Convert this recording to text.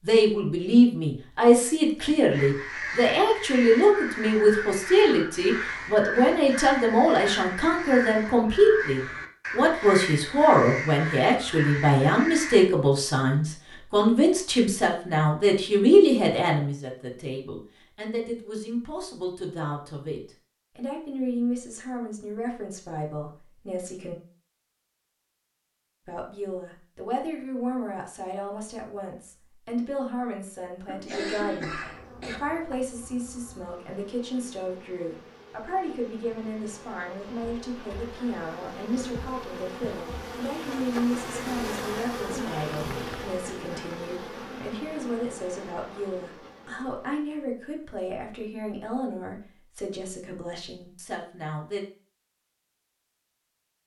they will believe me. I see it clearly. They actually look at me with hostility, but when I tell them all, I shall conquer them completely. What was his horror when he actually, by unmistakable signs, convinced himself now that he really had enemies at the table, and that it was impossible to doubt of it. And I've been reading Mrs. Harmon's New Reference Bible, Nancy continued, about Beulah. The weather grew warmer outside almost at once, and Bill Harmon's son planted a garden. The fireplaces ceased to smoke, and the kitchen stove grew. A party could be given in this barn with Mother to play the piano and Mr. Popper the fiddle. And I've been reading Mrs. Harmon's New Reference Bible, Nancy continued, and here is what it says about Beulah. Oh, I never could play after hearing Eleanor, said Jessica, blushing. Now that